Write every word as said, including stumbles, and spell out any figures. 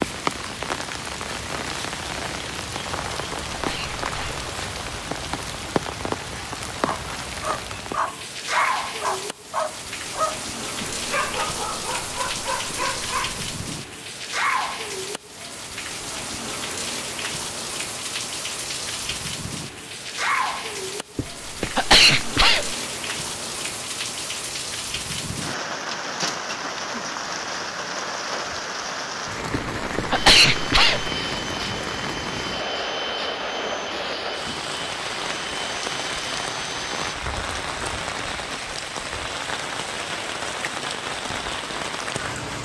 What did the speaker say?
(no speech)